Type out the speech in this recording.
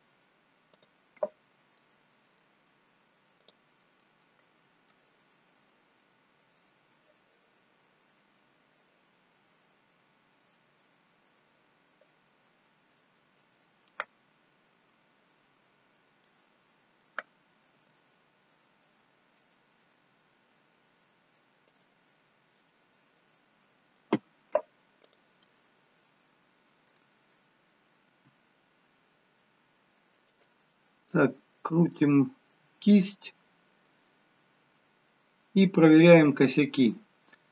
Так, крутим кисть и проверяем косяки.